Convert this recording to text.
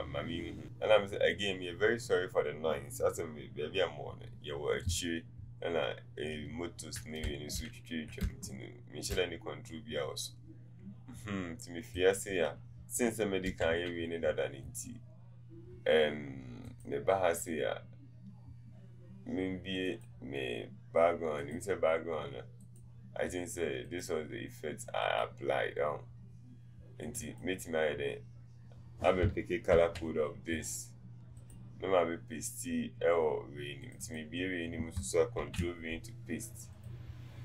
And I'm again, you're very sorry for the noise. That's a baby. I'm on you were cheery and a motor sneering in switch to Michelle any contribute house. To me, fear since the medical area in that than in tea. And the Bahasia maybe me background, it's a background. I think say this was the effects I applied on. And to meet my head. I will pick a color code of this. No, I will paste or rain. It may be raining, so control rain to paste.